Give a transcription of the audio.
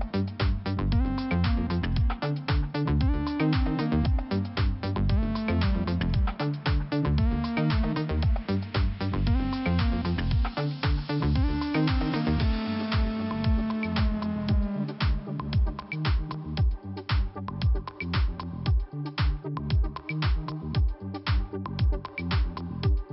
(no speech)